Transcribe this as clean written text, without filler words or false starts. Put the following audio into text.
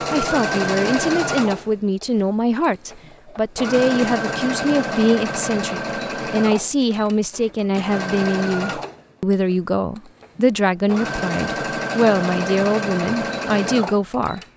I thought you were intimate enough with me to know my heart, but today you have accused me of being eccentric, and I see how mistaken I have been in you. Whither you go?" The dragon replied, "Well, my dear old woman, I do go far.